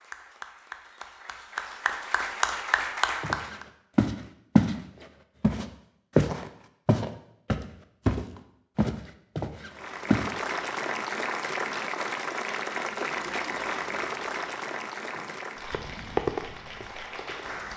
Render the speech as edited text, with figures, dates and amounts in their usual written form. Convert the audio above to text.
(no speech)